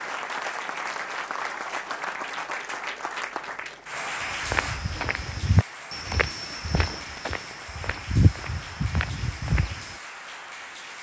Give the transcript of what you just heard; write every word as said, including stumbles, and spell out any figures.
(no speech)